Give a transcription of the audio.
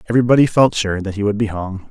Everybody felt sure that he would be home